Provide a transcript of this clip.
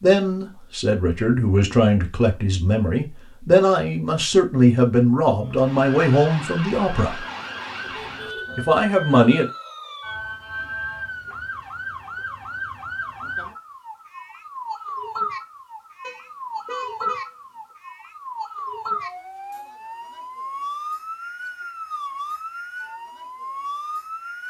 "Then," said Richard, who was trying to collect his memory, "then I must certainly have been robbed on my way home from the opera. If I have money at..."